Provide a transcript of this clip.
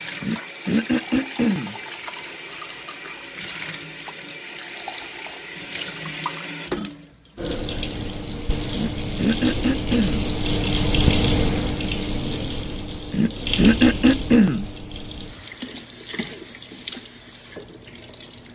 (no speech)